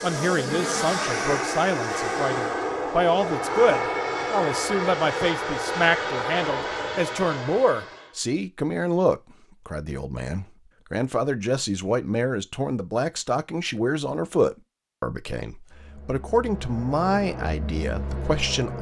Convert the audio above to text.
On hearing this, Sancho broke silence and cried, "By all that's good, I'll as soon let my face be smacked or handled as turn Moor." "See, come here and look," cried the old man. "Grandfather Jesse's white mare has torn the black stocking she wears on her foot." Barbicane. "But according to my idea, the question